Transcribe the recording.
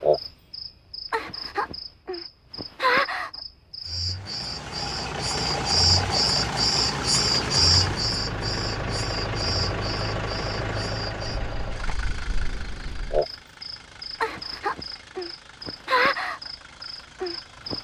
(no speech)